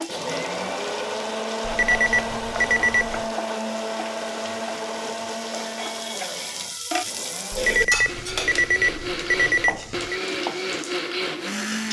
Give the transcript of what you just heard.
(no speech)